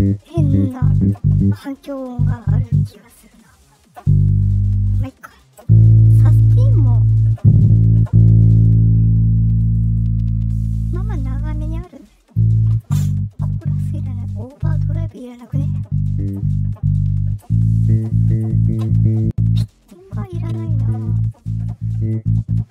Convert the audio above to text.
変な反響音がある気がするな。まあ、いっか。サスティンもまあまあ長めにある。コーラスいらない。オーバードライブいらなくね。ピッキングはいらないな。